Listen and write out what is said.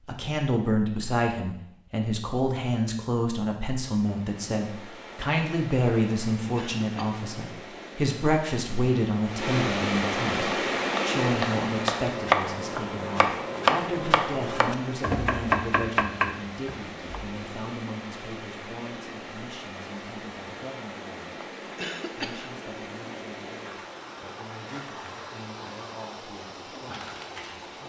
A candle burned beside him, and his cold hands closed on a pencil note that said, "Kindly bury this unfortunate officer." His breakfast waited on a table in the tent, showing how unexpected was his coming on. After his death, the members of the command of the regiment were indignant when they found among his papers warrants and commissions intended by the government of England, commissions that had never been delivered, but were indicative of being well off towards diplomacy.